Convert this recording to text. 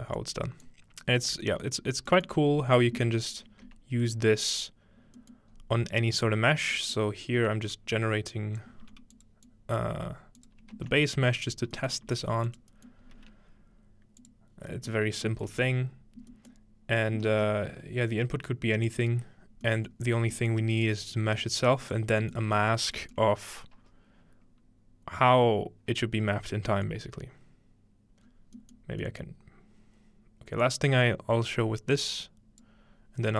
how it's done. And it's quite cool how you can just use this on any sort of mesh. So here I'm just generating the base mesh just to test this on. It's a very simple thing. And yeah, the input could be anything. And the only thing we need is the mesh itself and then a mask of how it should be mapped in time, basically. Maybe I can... Okay, last thing I'll show with this, and then